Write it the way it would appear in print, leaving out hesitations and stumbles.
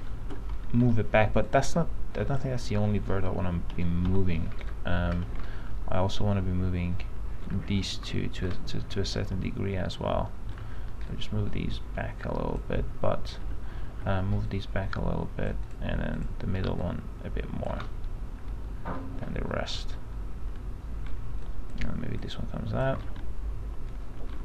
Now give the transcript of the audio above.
move it back, but I don't think that's the only bird I want to be moving. I also want to be moving these two to a certain degree as well. So just move these back a little bit, but move these back a little bit, and then the middle one a bit more than the rest. And maybe this one comes out.